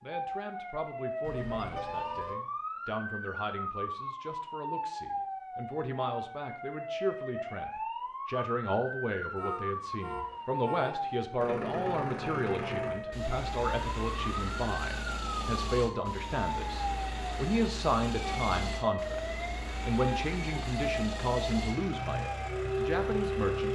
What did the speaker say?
They had tramped probably 40 miles that day, down from their hiding places just for a look-see, and 40 miles back they would cheerfully tramp, chattering all the way over what they had seen. From the West, he has borrowed all our material achievement and passed our ethical achievement by, has failed to understand this. When he has signed a time contract, and when changing conditions cause him to lose by it, the Japanese merchant